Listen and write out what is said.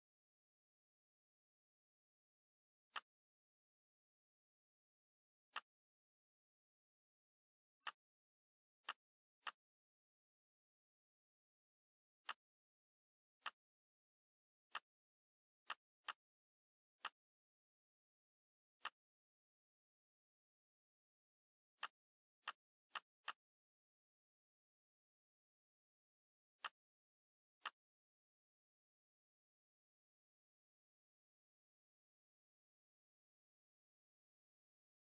(no speech)